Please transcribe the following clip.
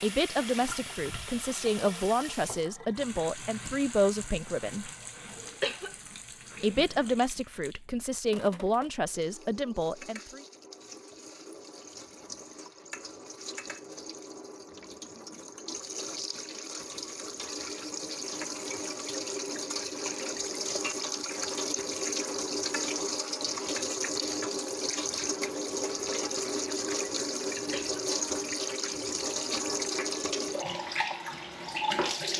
A bit of domestic fruit consisting of blonde tresses, a dimple, and 3 bows of pink ribbon. A bit of domestic fruit consisting of blonde tresses, a dimple, and 3...